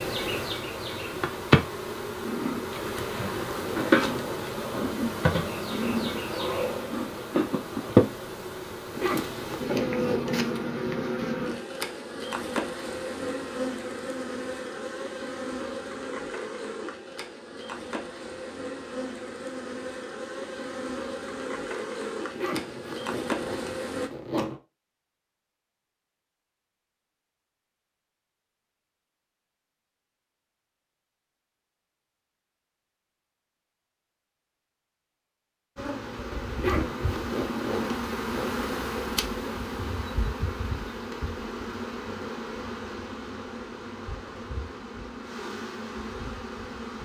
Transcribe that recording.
(no speech)